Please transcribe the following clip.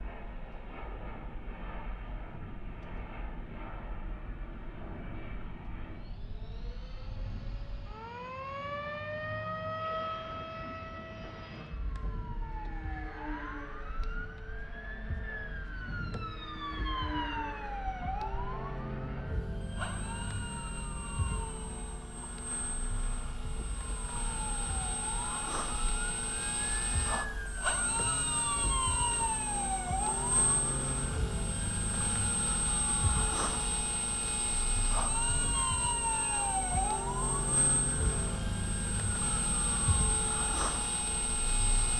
(no speech)